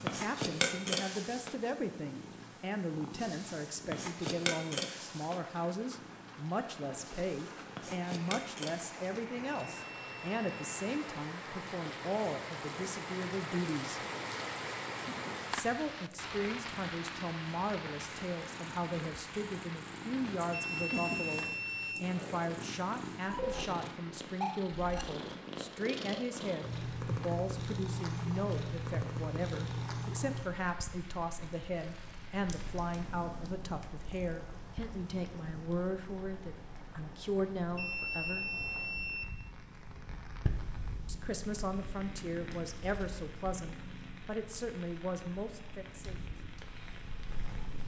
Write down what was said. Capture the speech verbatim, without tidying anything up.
The captains seem to have the best of everything, and the lieutenants are expected to get along with smaller houses, much less pay, and much less everything else, and at the same time perform all of the disagreeable duties. Several experienced hunters tell marvelous tales of how they have stood within a few yards of a buffalo and fired shot after shot from a Springfield rifle straight at his head, the balls producing no effect whatever, except perhaps a toss of the head and the flying out of a tuft of hair. Can't you take my word for it that I'm cured now forever? Christmas on the frontier was ever so pleasant, but it certainly was most vexatious.